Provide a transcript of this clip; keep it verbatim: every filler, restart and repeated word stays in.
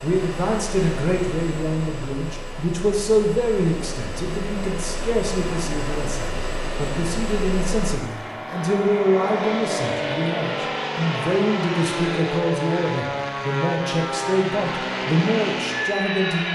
We advanced in a great wave along the bridge, which was so very extensive that we could scarcely perceive the ascent, but proceeded insensibly until we arrived on the centre of the arch. In vain did the speaker calls the order. The more checks they got, the more extravagant